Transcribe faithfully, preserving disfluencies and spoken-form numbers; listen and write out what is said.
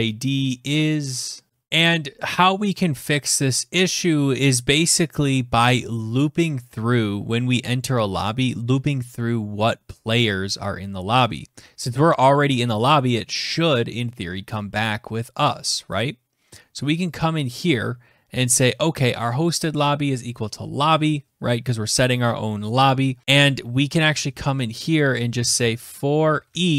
I D is. And how we can fix this issue is basically by looping through, when we enter a lobby, looping through what players are in the lobby. Since we're already in the lobby, it should, in theory, come back with us, right? So we can come in here and say, okay, our hosted lobby is equal to lobby, right? Because we're setting our own lobby. And we can actually come in here and just say for each